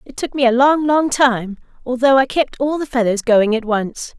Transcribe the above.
It took me a long, long time, although I kept all the feathers going at once.